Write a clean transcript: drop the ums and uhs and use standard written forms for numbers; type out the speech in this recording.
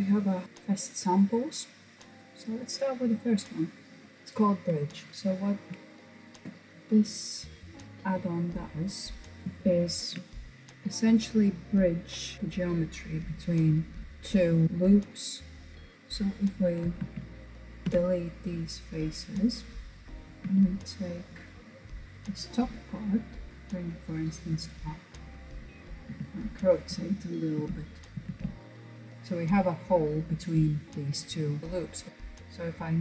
We have a test samples. So let's start with the first one. It's called Bridge. So what this add-on does is essentially bridge the geometry between two loops. So if we delete these faces and we take this top part, bring it for instance up and rotate a little bit. So we have a hole between these two loops. So if I